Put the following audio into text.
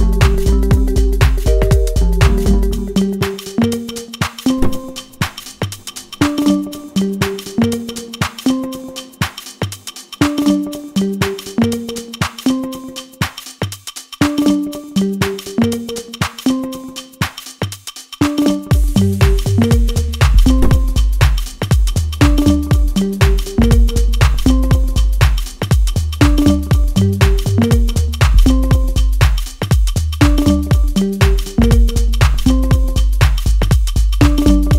(no speech)